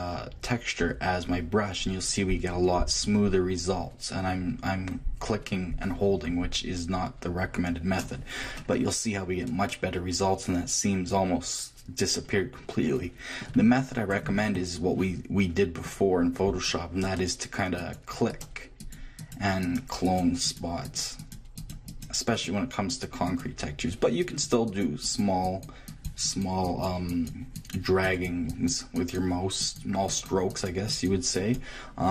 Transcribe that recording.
texture as my brush, and you'll see we get a lot smoother results. And I'm clicking and holding, which is not the recommended method, but you'll see how we get much better results, and that seam's almost disappeared completely. The method I recommend is what we did before in Photoshop, and that is to kind of click and clone spots, especially when it comes to concrete textures. But you can still do small draggings with your mouse, small strokes, I guess you would say.